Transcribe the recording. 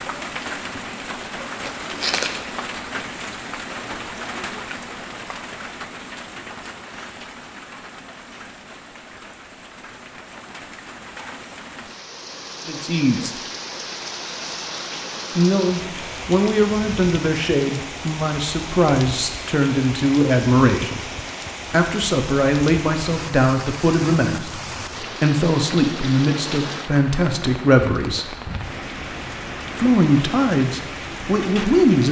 It's eased. You know, when we arrived under their shade, my surprise turned into admiration. After supper, I laid myself down at the foot of the mast and fell asleep in the midst of fantastic reveries. Flowing tides with winds